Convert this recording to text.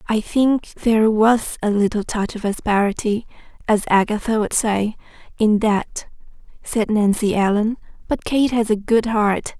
I think there was a little touch of asperity, as Agatha would say, in that, said Nancy Ellen, but Kate has a good heart,